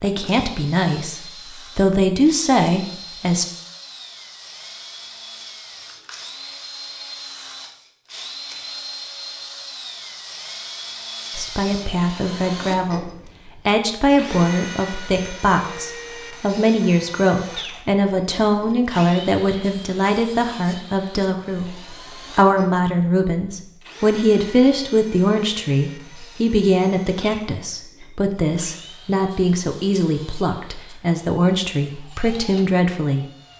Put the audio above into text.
They can't be nice, though they do say, as by a path of red gravel, edged by a border of thick box, of many years' growth, and of a tone and color that would have delighted the heart of Delacroix. Our modern Rubens, when he had finished with the orange tree, he began at the cactus, but this, not being so easily plucked as the orange tree, pricked him dreadfully.